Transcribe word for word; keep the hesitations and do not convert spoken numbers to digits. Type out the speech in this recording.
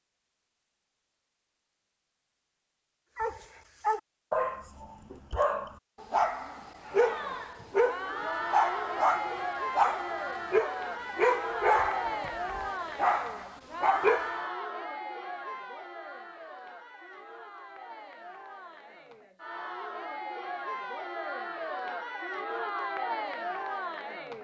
(no speech)